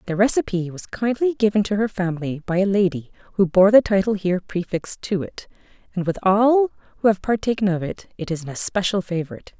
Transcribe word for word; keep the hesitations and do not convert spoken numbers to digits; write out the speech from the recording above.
The recipe was kindly given to her family by a lady who bore the title here prefixed to it, and with all who have partaken of it, it is an especial favourite.